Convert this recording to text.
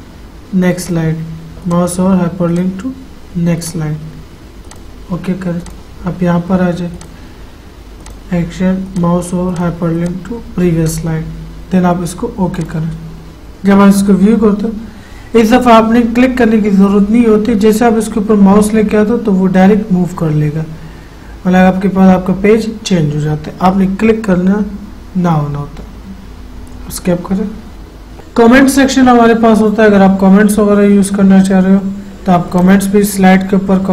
next slide, mouse और hyperlink to next slide. Okay करें, आप यहाँ पर आ जाए, एक्शन माउस और hyperlink to previous slide, then आप इसको ओके करें। जब आप इसको व्यू करते हो इस दफ़ा आपने क्लिक करने की ज़रूरत नहीं होती, जैसे आप इसके ऊपर माउस लेके आते हो तो वो डायरेक्ट मूव कर लेगा, मतलब आपके पास आपका पेज चेंज हो जाता है, आपने क्लिक करना ना होना होता। स्किप करें। कमेंट सेक्शन हमारे पास होता है, अगर आप कमेंट्स वगैरह यूज़ करना चाह रहे हो तो आप कमेंट्स भी स्लाइड के ऊपर